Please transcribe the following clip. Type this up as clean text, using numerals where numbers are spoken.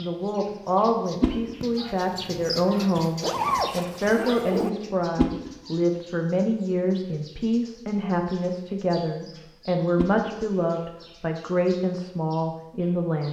The wolves all went peacefully back to their own homes, and Fergal and his bride lived for many years in peace and happiness together, and were much beloved by great and small in the land.